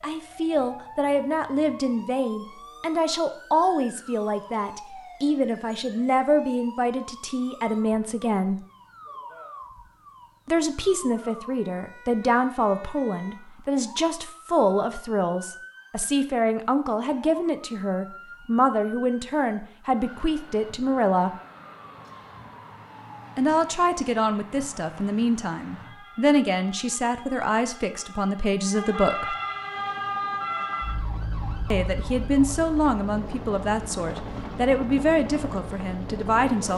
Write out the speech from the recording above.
I feel that I have not lived in vain, and I shall always feel like that, even if I should never be invited to tea at a manse again. There's a piece in the Fifth Reader, The Downfall of Poland, that is just full of thrills. A seafaring uncle had given it to her mother, who in turn had bequeathed it to Marilla. And I'll try to get on with this stuff in the meantime. Then again she sat with her eyes fixed upon the pages of the book. That he had been so long among people of that sort that it would be very difficult for him to divide himself